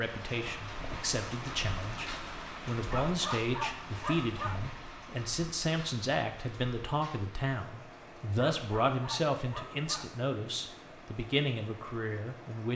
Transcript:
reputation, accepted the challenge, went up on the stage, defeated him, and since Samson's act had been the talk of the town, thus brought himself into instant notice, the beginning of a career in which